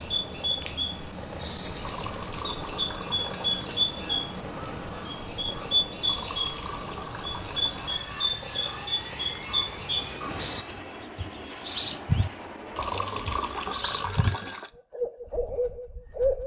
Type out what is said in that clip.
(no speech)